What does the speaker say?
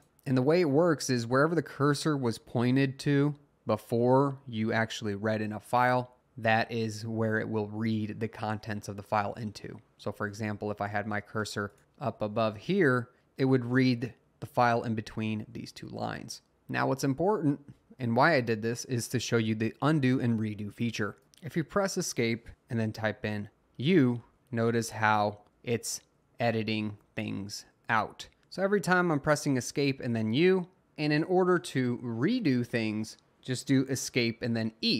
And the way it works is wherever the cursor was pointed to before you actually read in a file, that is where it will read the contents of the file into. So for example, if I had my cursor up above here, it would read the file in between these two lines. Now what's important, and why I did this, is to show you the undo and redo feature. If you press escape and then type in U, notice how it's editing things out. So every time I'm pressing escape and then U, and in order to redo things, just do escape and then E.